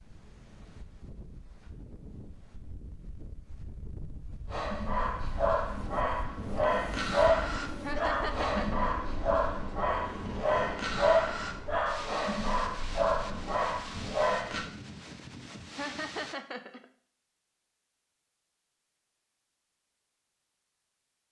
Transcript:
(no speech)